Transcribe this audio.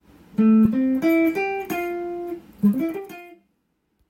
(no speech)